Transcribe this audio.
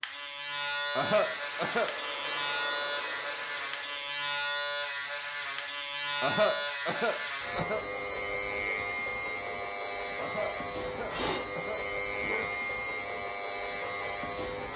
(no speech)